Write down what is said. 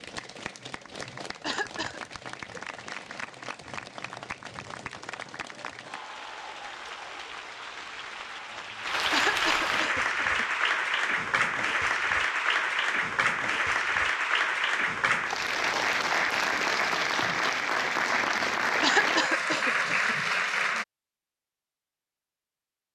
(no speech)